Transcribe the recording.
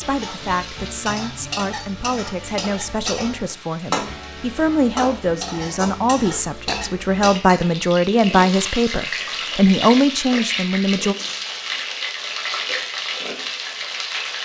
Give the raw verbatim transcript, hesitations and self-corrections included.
In spite of the fact that science, art, and politics had no special interest for him, he firmly held those views on all these subjects which were held by the majority and by his paper, and he only changed them when the majority